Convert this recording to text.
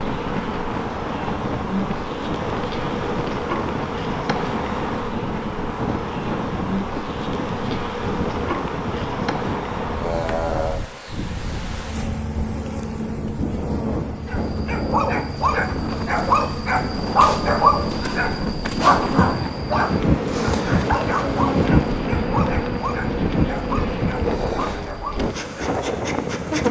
(no speech)